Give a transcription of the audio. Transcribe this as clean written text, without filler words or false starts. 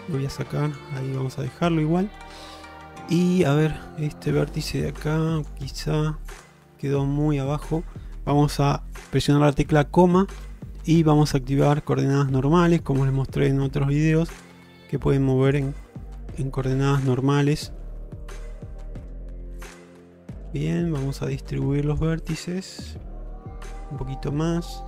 Lo voy a sacar, ahí vamos a dejarlo igual. Y a ver, este vértice de acá quizá quedó muy abajo. Vamos a presionar la tecla coma y vamos a activar coordenadas normales, como les mostré en otros videos, que pueden mover en coordenadas normales. Bien, vamos a distribuir los vértices un poquito más.